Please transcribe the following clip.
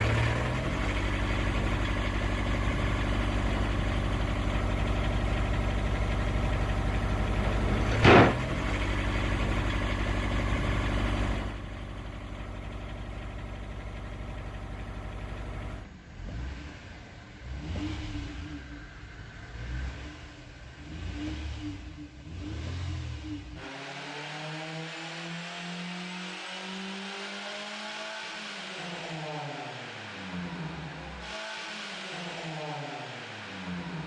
(no speech)